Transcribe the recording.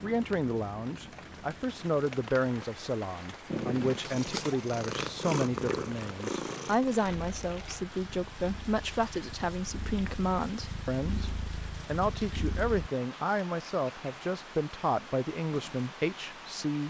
Re-entering the lounge, I first noted the bearings of Ceylon, on which antiquity lavished so many different names. "I resign myself," said the geographer, much flattered at having supreme command. "Friends, and I'll teach you everything I myself have just been taught by the Englishman H. C.